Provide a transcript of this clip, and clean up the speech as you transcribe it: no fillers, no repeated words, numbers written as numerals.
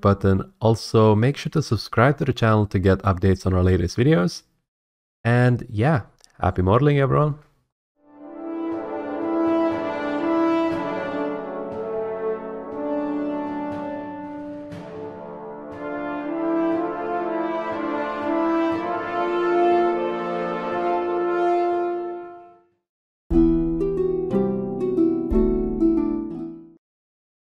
button. Also, make sure to subscribe to the channel to get updates on our latest videos. And yeah, happy modeling, everyone.